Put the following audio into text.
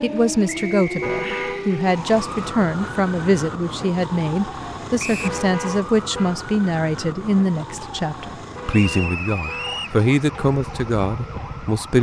It was Mr. Gotobed, who had just returned from a visit which he had made, the circumstances of which must be narrated in the next chapter. Pleasing with God, for he that cometh to God must believe